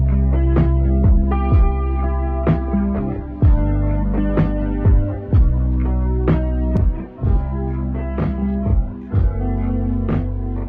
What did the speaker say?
(no speech)